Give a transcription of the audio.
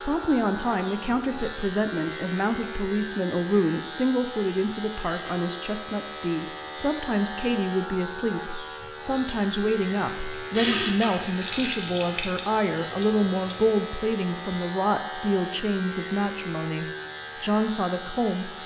Promptly on time, the counterfeit presentment of mounted policeman O'Roon single-footed into the park on his chestnut steed. Sometimes Katy would be asleep, sometimes waiting up, ready to melt in the crucible of her ire a little more gold plating from the wrought steel chains of matrimony. John saw the comb